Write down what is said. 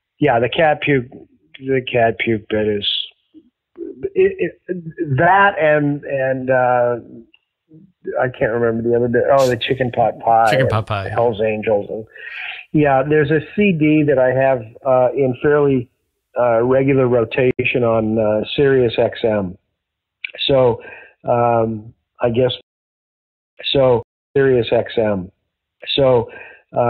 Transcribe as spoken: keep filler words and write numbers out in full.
yeah, the cat puke, the cat puke bit is it, it, that and and uh, I can't remember the other bit. Oh, the chicken pot pie, chicken pot pie, Hell's yeah. Angels, and yeah, there's a C D that I have uh, in fairly uh, regular rotation on uh, Sirius X M. So um, I guess so Sirius X M. So. Uh,